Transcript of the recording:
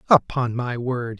Upon my word,